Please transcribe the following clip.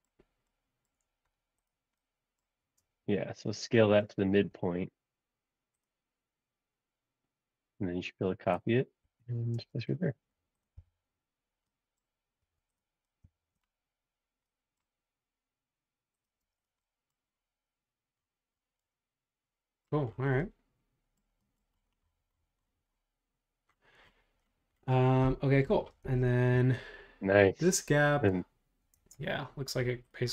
Yeah, so scale that to the midpoint. And then you should be able to copy it and place it right there. Cool. All right. Okay, cool. And then nice. This gap, yeah, looks like it basically